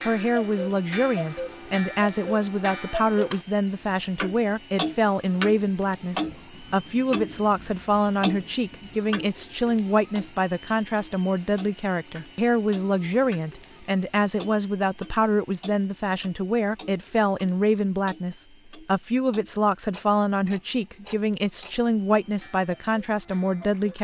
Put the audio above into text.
Her hair was luxuriant, and as it was without the powder it was then the fashion to wear, it fell in raven blackness. A few of its locks had fallen on her cheek, giving its chilling whiteness by the contrast a more deadly character. Her hair was luxuriant, and as it was without the powder it was then the fashion to wear, it fell in raven blackness. A few of its locks had fallen on her cheek, giving its chilling whiteness by the contrast a more deadly character.